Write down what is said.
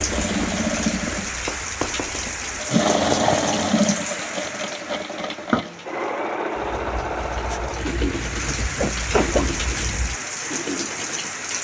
(no speech)